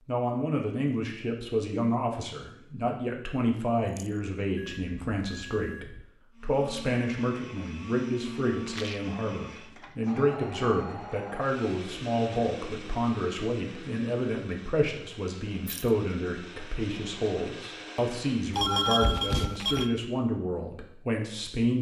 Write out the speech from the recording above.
Now, on one of the English ships was a young officer, not yet 25 years of age, named Francis Drake. 12 Spanish merchantmen rigged his frigates lay in harbor, and Drake observed that cargo of small bulk but ponderous weight, and evidently precious, was being stowed in their capacious holds. South seas were regarded as a mysterious wonder world, whence Spain